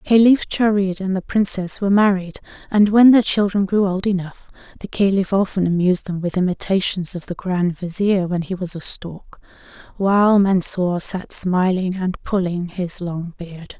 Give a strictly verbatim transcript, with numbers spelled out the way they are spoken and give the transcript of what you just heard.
Caliph Chariot and the princess were married, and when their children grew old enough, the Caliph often amused them with imitations of the Grand Vizier when he was a stork, while Mansour sat smiling and pulling his long beard.